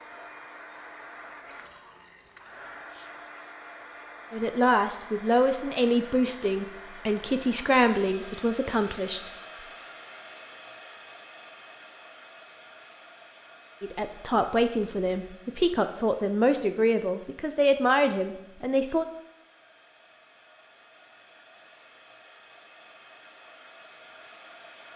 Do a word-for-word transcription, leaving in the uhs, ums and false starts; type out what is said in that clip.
But at last, with Lois and Emmy boosting and Kitty scrambling, it was accomplished. At the top waiting for them, the Peacock thought them most agreeable, because they admired him, and they thought